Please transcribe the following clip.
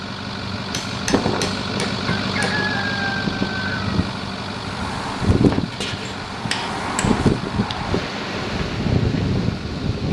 (no speech)